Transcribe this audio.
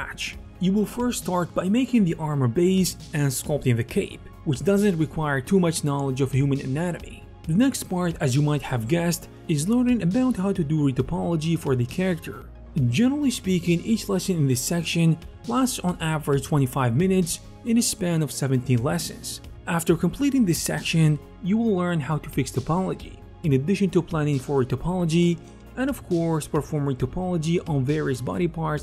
scratch. You will first start by making the armor base and sculpting the cape, which doesn't require too much knowledge of human anatomy. The next part, as you might have guessed, is learning about how to do retopology for the character. Generally speaking, each lesson in this section lasts on average 25 minutes in a span of 17 lessons. After completing this section, you will learn how to fix topology, in addition to planning for retopology, and of course performing topology on various body parts